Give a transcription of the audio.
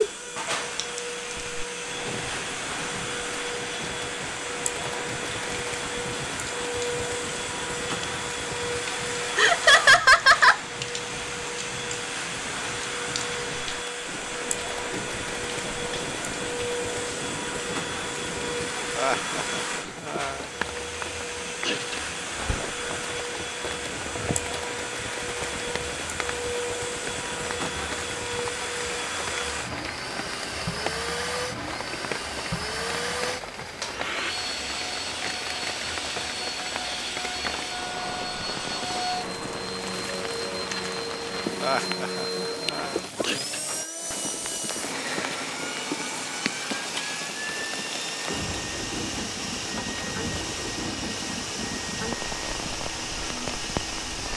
(no speech)